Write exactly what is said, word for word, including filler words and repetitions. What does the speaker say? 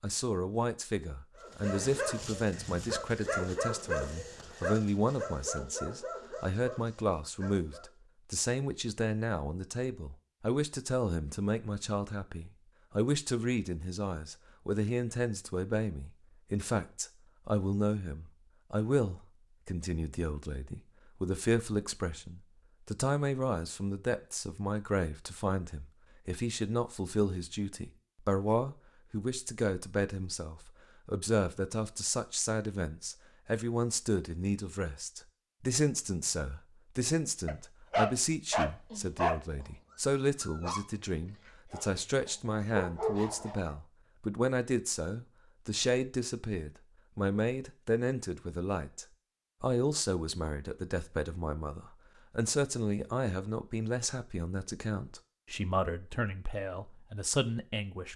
I saw a white figure, and as if to prevent my discrediting the testimony of only one of my senses, I heard my glass removed, the same which is there now on the table. I wish to tell him to make my child happy. I wish to read in his eyes whether he intends to obey me. In fact, I will know him. I will, continued the old lady, with a fearful expression, that I may rise from the depths of my grave to find him, if he should not fulfil his duty. Barrois, who wished to go to bed himself, observed that after such sad events, every one stood in need of rest. This instant, sir, this instant, I beseech you, said the old lady. So little was it a dream, that I stretched my hand towards the bell, but when I did so, the shade disappeared. My maid then entered with a light. I also was married at the deathbed of my mother, and certainly I have not been less happy on that account, she muttered, turning pale, and a sudden anguish